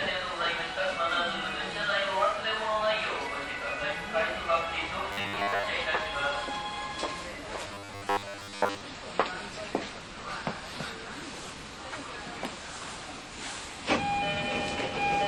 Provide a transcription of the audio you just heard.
(no speech)